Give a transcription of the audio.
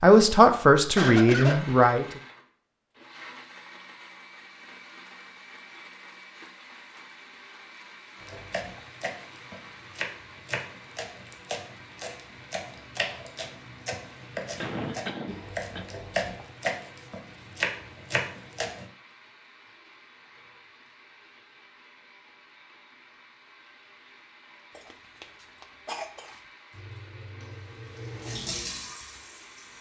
I was taught first to read and write.